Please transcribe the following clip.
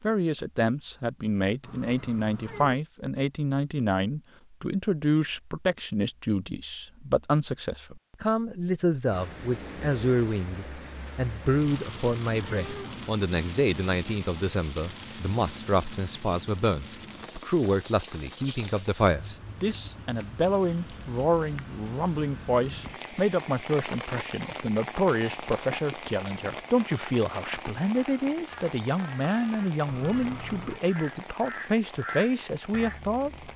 Various attempts had been made in 1895 and 1899 to introduce protectionist duties, but unsuccessful. Come, little dove with azure wing, and brood upon my breast. On the next day, the 19th of December, the mast, rafts and spars were burnt. The crew worked lustily, keeping up the fires. This and a bellowing, roaring, rumbling voice made up my first impression of the notorious Professor Challenger. Don't you feel how splendid it is that a young man and a young woman should be able to talk face to face as we have talked?